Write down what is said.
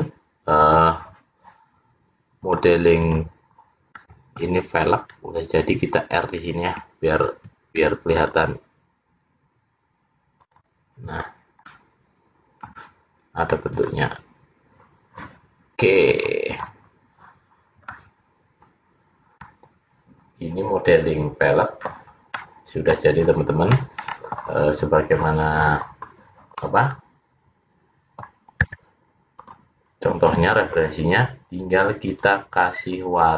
modeling ini velg udah jadi, kita R di sini ya biar kelihatan. Nah, ada bentuknya. Oke, ini modeling velg sudah jadi teman-teman. Sebagaimana contohnya, referensinya, tinggal kita kasih warna